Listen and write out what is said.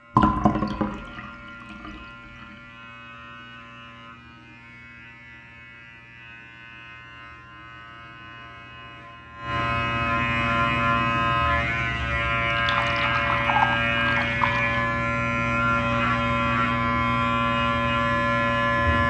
(no speech)